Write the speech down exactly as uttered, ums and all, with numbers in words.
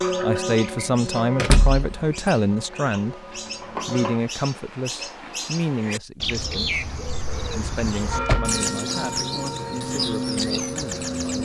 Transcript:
I stayed for some time at a private hotel in the Strand, leading a comfortless, meaningless existence, and spending such money as I had required considerably more.